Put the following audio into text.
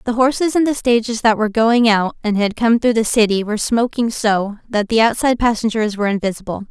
The horses in the stages that were going out and had come through the city were smoking so that the outside passengers were invisible.